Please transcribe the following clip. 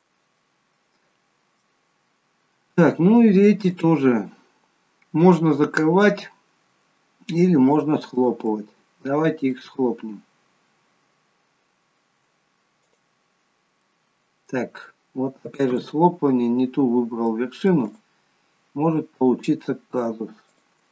Так, ну и эти тоже можно закрывать или можно схлопывать. Давайте их схлопнем. Так, вот опять же схлопывание, не ту выбрал вершину. Может получиться казус.